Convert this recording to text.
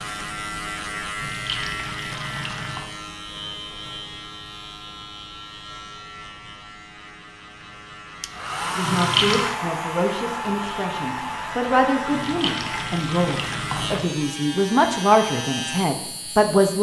It is not fierce nor ferocious in expression, but rather good-humored and droll. The reason was much larger than its head, but was